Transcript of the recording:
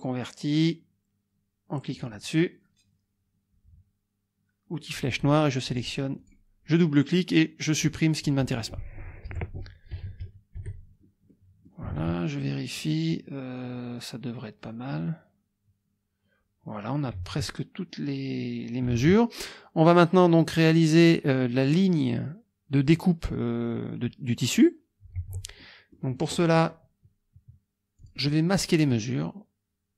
converti, en cliquant là-dessus. Outil flèche noire, et je sélectionne, je double-clique et je supprime ce qui ne m'intéresse pas. Voilà, je vérifie, ça devrait être pas mal. Voilà, on a presque toutes les mesures. On va maintenant donc réaliser la ligne de découpe du tissu. Donc pour cela, je vais masquer les mesures.